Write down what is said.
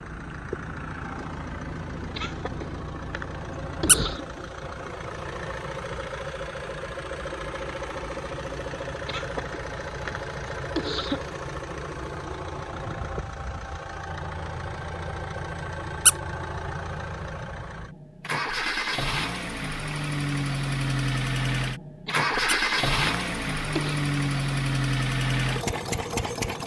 (no speech)